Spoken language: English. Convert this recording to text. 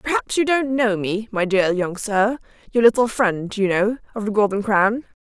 Perhaps you don't know me, my dear young sir. Your little friend, you know, of the Golden Crown.